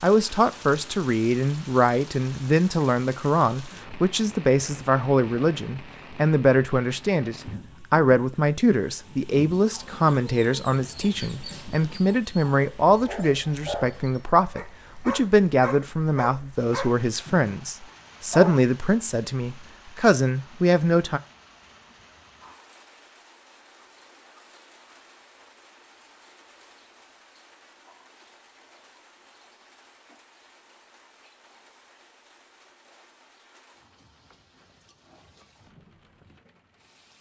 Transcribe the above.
I was taught first to read and write and then to learn the Quran, which is the basis of our holy religion, and the better to understand it, I read with my tutors, the ablest commentators on its teaching, and committed to memory all the traditions respecting the Prophet, which have been gathered from the mouth of those who were his friends. Suddenly the prince said to me, "Cousin, we have no time."